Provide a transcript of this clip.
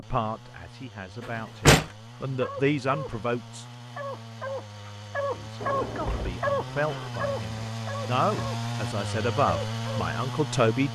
part as he has about him, and that these unprovoked will not be felt by him. No, as I said above, my Uncle Toby